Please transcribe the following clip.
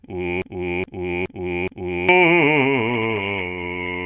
(no speech)